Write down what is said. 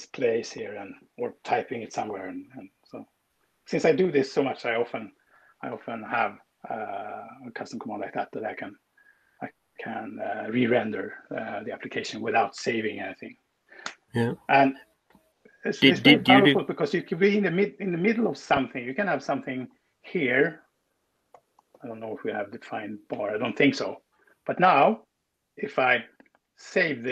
place here or typing it somewhere. And so since I do this so much, I often have a custom command like that I can re-render the application without saving anything. Yeah. And it's very powerful because you can be in the middle of something. You can have something here. I don't know if we have defined bar. I don't think so. But now, if I save this.